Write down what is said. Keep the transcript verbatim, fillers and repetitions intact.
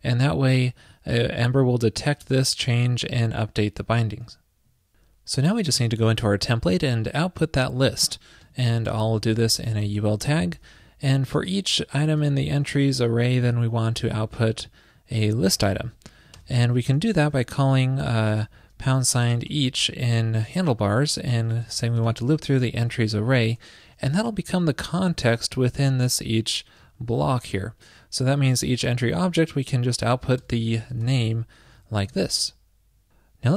And that way, uh, Ember will detect this change and update the bindings. So now we just need to go into our template and output that list. And I'll do this in a U L tag. And for each item in the entries array, then we want to output a list item. And we can do that by calling uh, pound sign each in handlebars and saying we want to loop through the entries array, and that'll become the context within this each block here. So that means each entry object we can just output the name like this.